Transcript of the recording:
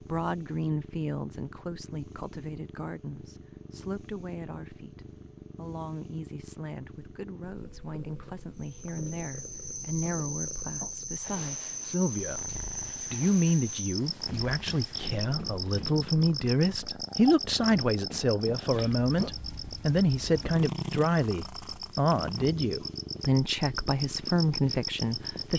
Broad green fields and closely cultivated gardens sloped away at our feet, a long, easy slant with good roads winding pleasantly here and there, and narrower paths besides. Sylvia, do you mean that you actually care a little for me, dearest? He looked sideways at Sylvia for a moment, and then he said kind of dryly, "Ah, did you?" In check by his firm conviction that